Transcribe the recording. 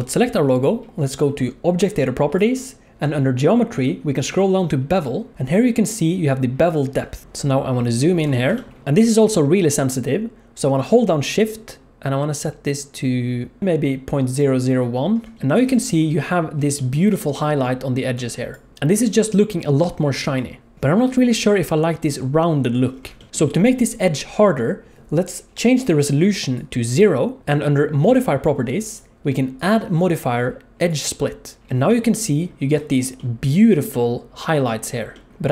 Let's select our logo. Let's go to Object Data Properties. And under Geometry, we can scroll down to Bevel. And here you can see you have the bevel depth. So now I want to zoom in here. And this is also really sensitive. So I want to hold down Shift. And I want to set this to maybe 0.001. And now you can see you have this beautiful highlight on the edges here. And this is just looking a lot more shiny. But I'm not really sure if I like this rounded look. So to make this edge harder, let's change the resolution to 0. And under Modifier Properties, we can add modifier Edge Split. And now you can see you get these beautiful highlights here.